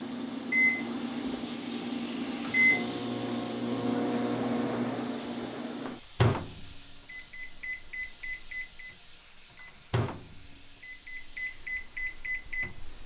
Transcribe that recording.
(no speech)